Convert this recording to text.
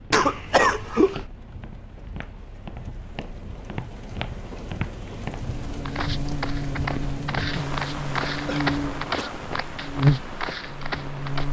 (no speech)